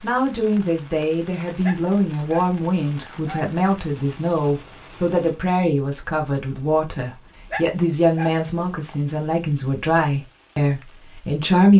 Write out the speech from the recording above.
Now during this day there had been blowing a warm wind which had melted the snow so that the prairie was covered with water, yet this young man's moccasins and leggings were dry. And Charming